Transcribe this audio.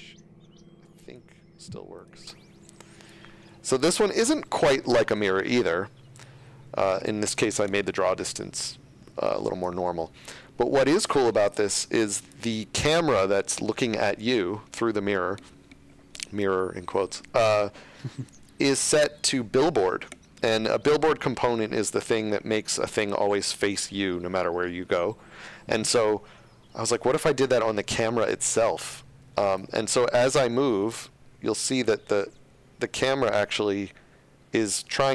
which I think still works. So this one isn't quite like a mirror either. In this case, I made the draw distance a little more normal. But what is cool about this is the camera that's looking at you through the mirror in quotes, is set to billboard. And a billboard component is the thing that makes a thing always face you no matter where you go. And so I was like, what if I did that on the camera itself? And so as I move, you'll see that the camera actually is trying